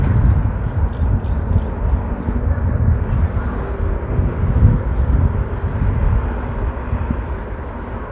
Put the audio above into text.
(no speech)